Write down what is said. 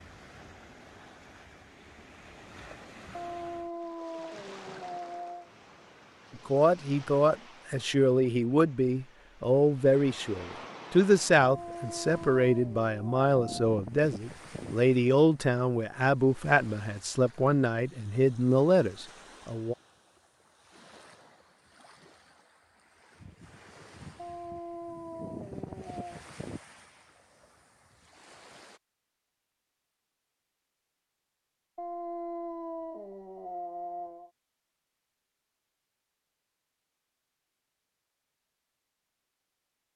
Caught, he thought, as surely he would be, oh, very surely. To the south, and separated by a mile or so of desert, lay the old town where Abu Fatma had slept one night and hidden the letters.